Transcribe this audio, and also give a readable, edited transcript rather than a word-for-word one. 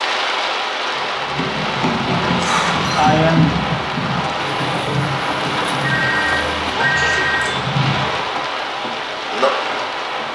Ayan.